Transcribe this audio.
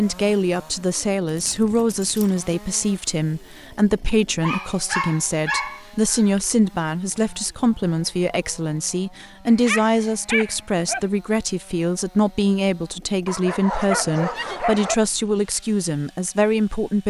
went gaily up to the sailors, who rose as soon as they perceived him, and the patron, accosting him, said, "The Signor Sindbad has left his compliments for your Excellency, and desires us to express the regret he feels at not being able to take his leave in person, but he trusts you will excuse him, as very important